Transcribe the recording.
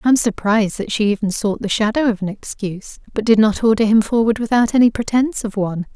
I'm surprised that she even sought the shadow of an excuse, but did not order him forward without any pretence of one.